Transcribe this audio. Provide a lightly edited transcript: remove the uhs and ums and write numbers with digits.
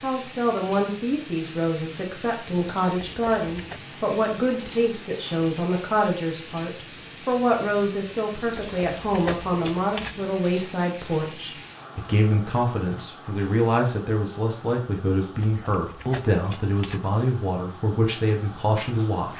How seldom one sees these roses except in cottage gardens, but what good taste it shows on the cottager's part, for what rose is so perfectly at home upon the modest little wayside porch. It gave them confidence, for they realized that there was less likelihood of being hurt, little doubt that it was the body of water for which they had been cautioned to watch.